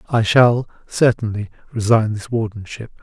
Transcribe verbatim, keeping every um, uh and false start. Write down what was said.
I shall certainly resign this wardenship.